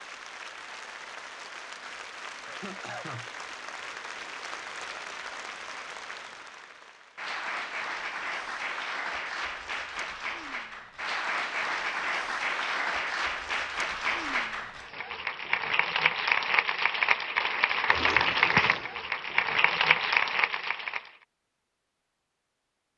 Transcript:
(no speech)